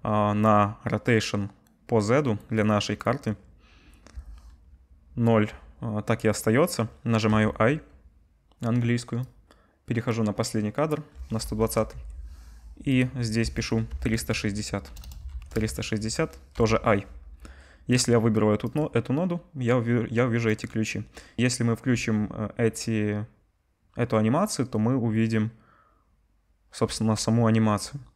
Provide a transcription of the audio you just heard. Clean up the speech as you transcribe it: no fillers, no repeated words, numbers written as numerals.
на rotation по Z для нашей карты. 0 так и остается. Нажимаю I, английскую. Перехожу на последний кадр, на 120. И здесь пишу 360. 360, тоже I. Если я выберу эту ноду, я увижу эти ключи. Если мы включим эту анимацию, то мы увидим, собственно, саму анимацию.